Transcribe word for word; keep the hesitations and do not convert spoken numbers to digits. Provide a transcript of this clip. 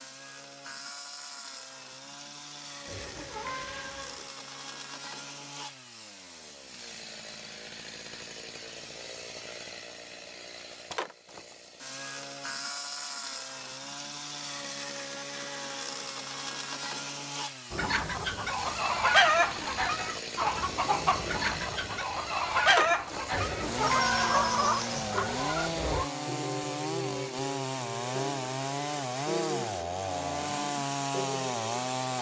(no speech)